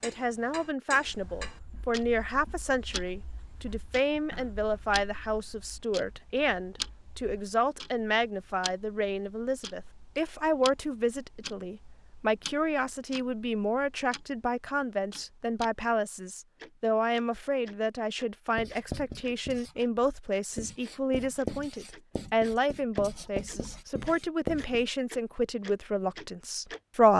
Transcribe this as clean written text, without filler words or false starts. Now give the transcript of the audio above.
It has now been fashionable for near half a century to defame and vilify the House of Stuart, and to exalt and magnify the reign of Elizabeth. If I were to visit Italy, my curiosity would be more attracted by convents than by palaces, though I am afraid that I should find expectation in both places equally disappointed, and life in both places supported with impatience and quitted with reluctance. Fraud.